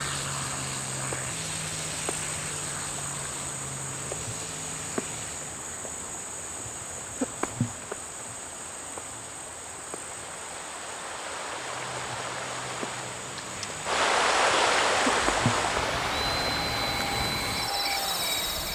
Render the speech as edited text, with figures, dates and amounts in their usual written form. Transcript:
(no speech)